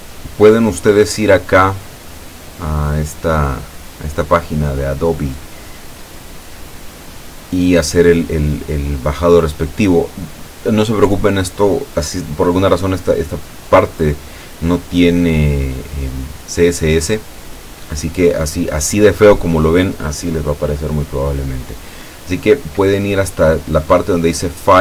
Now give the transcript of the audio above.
pueden ustedes ir acá a esta página de Adobe y hacer el bajado respectivo. No se preocupen, esto así, por alguna razón esta parte no tiene CSS, así que así de feo como lo ven, así les va a aparecer muy probablemente. Así que pueden ir hasta la parte donde dice File